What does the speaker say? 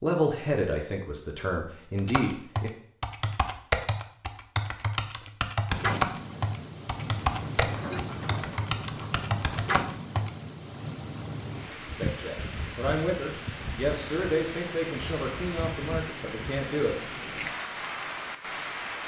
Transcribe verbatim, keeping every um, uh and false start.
Level-headed, I think, was the term. Indeed, but I'm with her. Yes, sir, they think they can shove her clean off the market, but they can't do it.